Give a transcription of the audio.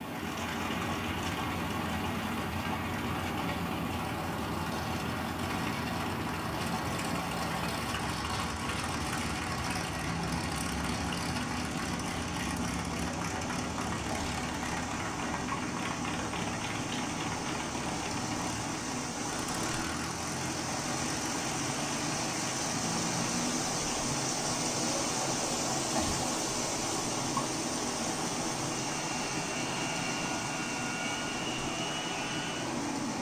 (no speech)